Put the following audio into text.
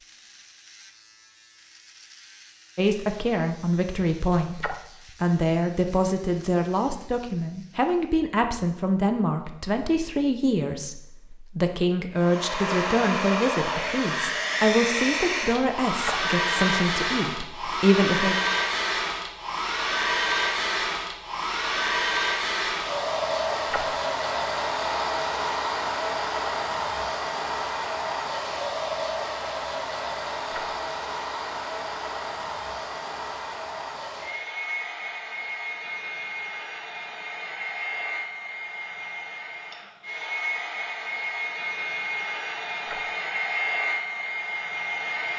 Placed a cairn on Victory Point, and there deposited their last document. Having been absent from Denmark 23 years, the king urged his return for a visit at least. "I will see that Dora S. gets something to eat, even if I..."